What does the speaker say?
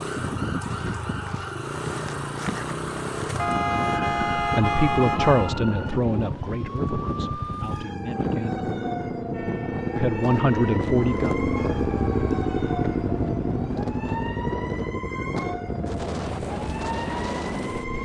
And the people of Charleston had thrown up great earthworks, mounting many cannon. They had 140 guns.